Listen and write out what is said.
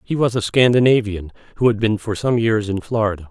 He was a Scandinavian who had been for some years in Florida.